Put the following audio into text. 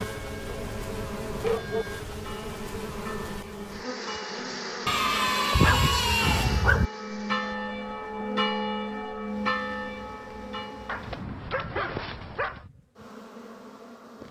(no speech)